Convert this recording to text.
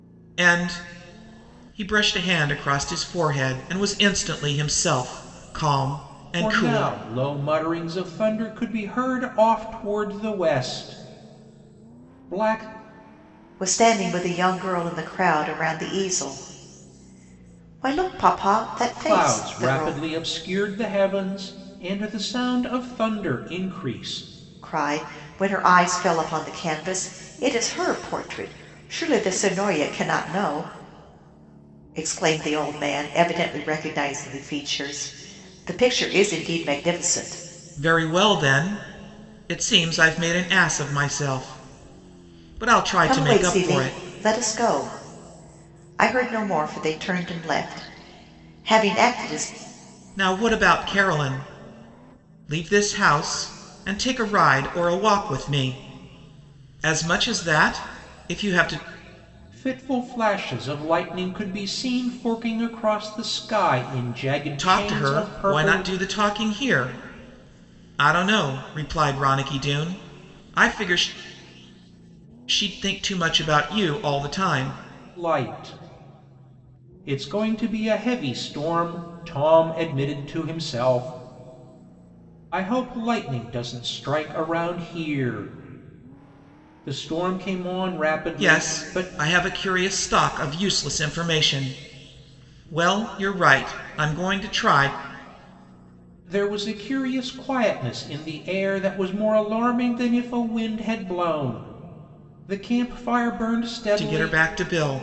And he brushed a hand across his forehead and was instantly himself, calm and cool. For now low mutterings of thunder could be heard off toward the west. Black was standing with a young girl in the crowd around the easel. "Why, look, Papa, that face!" Clouds rapidly obscured the heavens, and the sound of thunder increased. Cried, when her eyes fell upon the canvas, "It is her portrait. Surely the Signoria cannot know!" exclaimed the old man, evidently recognizing the features. "The picture is indeed magnificent." "Very well, then. It seems I've made an ass of myself. But I'll try to make up for it. Let us go." I heard no more, for they turned and left, having acted as... "Now what about Caroline? Leave this house and take a ride or a walk with me? As much as that, if you have to..." Fitful flashes of lightning could be seen forking across the sky in jagged "Talk to her. Why not do the talking here?" "I don't know," replied Ronicky Doone. "I figure she'd think too much about you all the time." Light. "It's going to be a heavy storm," Tom admitted to himself. "I hope lightning doesn't strike around here." The storm came on rapidly. "Yes, but I have a curious stock of useless information." "Well, you're right. I'm going to try." There was a curious quietness in the air that was more alarming than if a wind had blown. The campfire burned steadily. "To get her back to Bill.